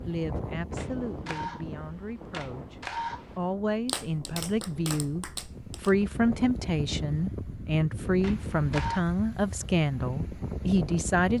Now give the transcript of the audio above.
live absolutely beyond reproach, always in public view, free from temptation, and free from the tongue of scandal, he decided